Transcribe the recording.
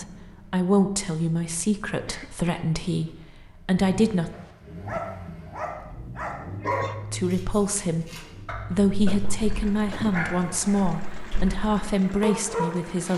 "I won't tell you my secret," threatened he, and I did not to repulse him, though he had taken my hand once more and half embraced me with his